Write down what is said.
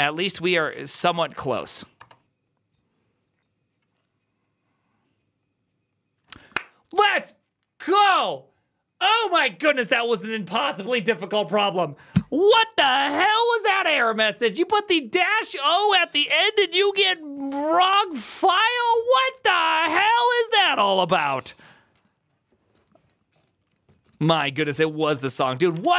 At least we are somewhat close. Let's go! Oh my goodness, that was an impossibly difficult problem. What the hell was that error message? You put the -O at the end and you get wrong file? What the hell is that all about? My goodness, it was the song. Dude, what?